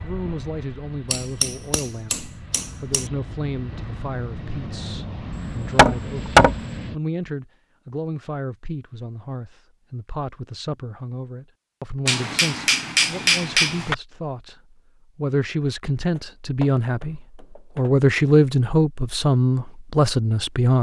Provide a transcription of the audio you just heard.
The room was lighted only by a little oil lamp, but there was no flame to the fire of peats and dried oak wood. When we entered, a glowing fire of peat was on the hearth, and the pot with the supper hung over it. I often wondered since what was her deepest thought, whether she was content to be unhappy, or whether she lived in hope of some blessedness beyond.